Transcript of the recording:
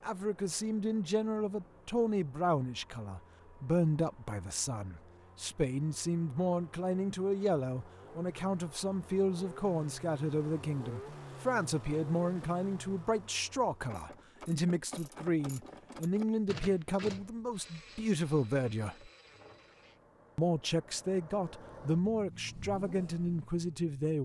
Africa seemed in general of a tawny brownish colour, burned up by the sun. Spain seemed more inclining to a yellow, on account of some fields of corn scattered over the kingdom. France appeared more inclining to a bright straw colour, intermixed with green, and England appeared covered with the most beautiful verdure. The more checks they got, the more extravagant and inquisitive they